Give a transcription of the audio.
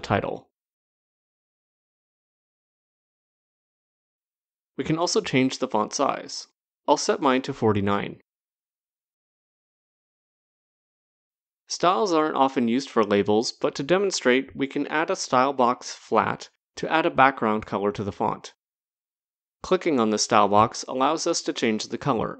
title. We can also change the font size. I'll set mine to 49. Styles aren't often used for labels, but to demonstrate, we can add a style box flat to add a background color to the font. Clicking on the style box allows us to change the color